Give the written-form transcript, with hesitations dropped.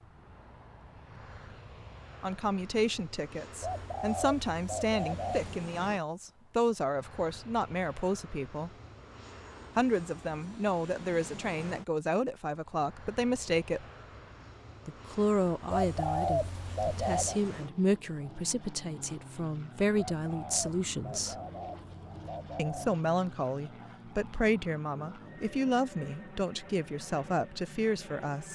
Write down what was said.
on commutation tickets, and sometimes standing thick in the aisles. Those are, of course, not Mariposa people. Hundreds of them know that there is a train that goes out at 5 o'clock, but they mistake it. The chloroiodide of potassium and mercury precipitates it from very dilute solutions. Being so melancholy, but pray, dear Mama, if you love me, don't give yourself up to fears for us.